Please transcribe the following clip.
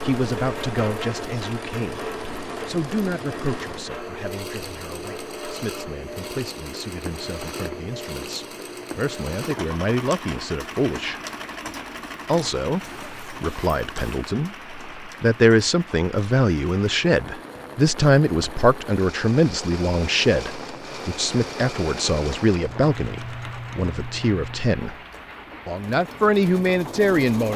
He was about to go just as you came, so do not reproach yourself for having driven her away. Smith's man complacently seated himself in front of the instruments. Personally, I think we were mighty lucky instead of foolish. Also, replied Pendleton, that there is something of value in the shed. This time it was parked under a tremendously long shed, which Smith afterwards saw was really a balcony, one of a tier of 10. Well, not for any humanitarian motive.